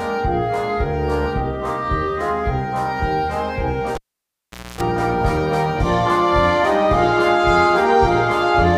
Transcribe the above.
(no speech)